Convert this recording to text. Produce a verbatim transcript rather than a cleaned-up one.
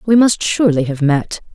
We must surely have met.